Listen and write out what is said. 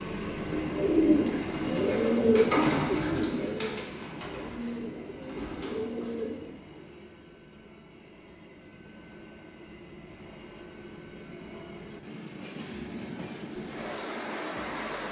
(no speech)